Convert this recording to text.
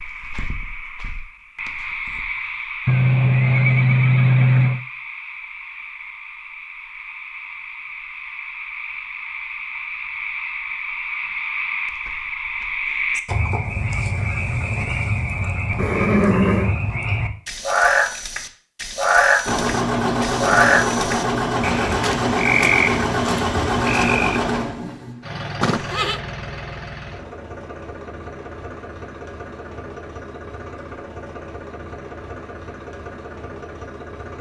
(no speech)